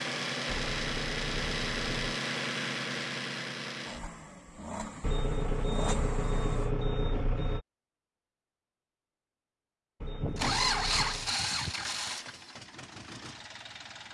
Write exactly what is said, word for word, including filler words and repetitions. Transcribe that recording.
(no speech)